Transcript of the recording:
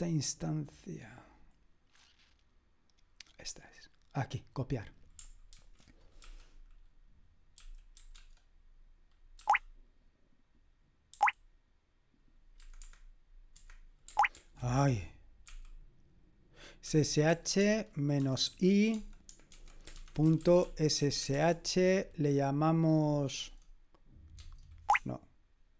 esta instancia. Esta es. Aquí, copiar. Ay. ssh-i.ssh le llamamos... No.